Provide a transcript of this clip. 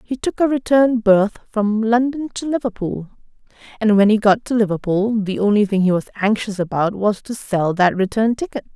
he took a return berth from London to Liverpool. And when he got to Liverpool, the only thing he was anxious about was to sell that return ticket.